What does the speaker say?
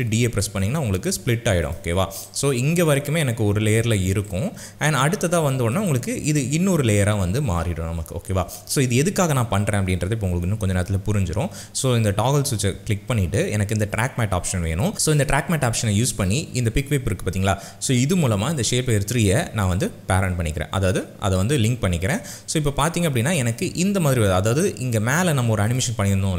டியை press பண்ணிங்கன்னா உங்களுக்கு split ஆகிடும் ஓகேவா ஸோ இங்கே வரைக்குமே எனக்கு ஒரு லேயரில் இருக்கும் அண்ட் அடுத்ததாக வந்தோடனே உங்களுக்கு இது இன்னொரு லேயராக வந்து மாறிடும் நமக்கு ஓகேவா ஸோ இது எதுக்காக நான் பண்ணுறேன் அப்படின்றது இப்போ உங்களுக்கு இன்னும் கொஞ்சம் நேரத்தில் புரிஞ்சிடும் ஸோ இந்த டாகல் சுவிட்சை கிளிக் பண்ணிவிட்டு எனக்கு இந்த ட்ராக் மேட் ஆப்ஷன் வேணும் ஸோ இந்த ட்ராக் மேட் ஆப்ஷனை யூஸ் பண்ணி இந்த பிக் வைப் இருக்குது பார்த்தீங்களா ஸோ இது மூலமாக இந்த ஷேப் லேயர் 3 நான் வந்து பேரண்ட் பண்ணிக்கிறேன் அதாவது அதை வந்து லிங்க் பண்ணிக்கிறேன் ஸோ இப்போ பார்த்தீங்க அப்படின்னா எனக்கு இந்த மாதிரி அதாவது இங்கே மேலே நம்ம ஒரு அனிமேஷன் பண்ணியிருந்தோம்